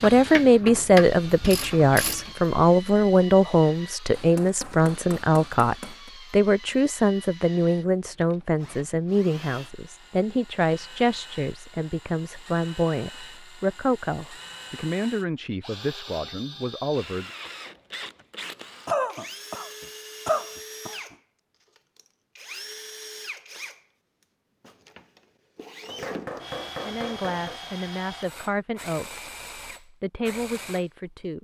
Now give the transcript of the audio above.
Whatever may be said of the patriarchs, from Oliver Wendell Holmes to Amos Bronson Alcott, they were true sons of the New England stone fences and meeting houses. Then he tries gestures and becomes flamboyant. Rococo. The commander-in-chief of this squadron was Oliver. And in glass and a massive carven oak. The table was laid for two.